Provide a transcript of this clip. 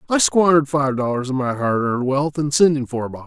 I squandered $5 of my hard-earned wealth in sending 4 bottles.